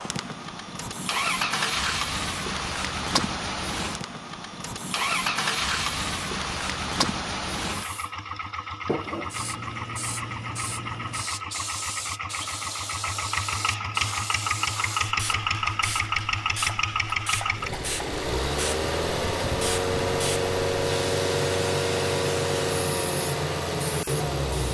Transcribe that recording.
(no speech)